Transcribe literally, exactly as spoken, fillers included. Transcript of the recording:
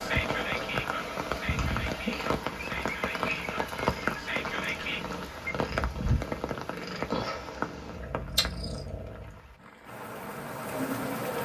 (no speech)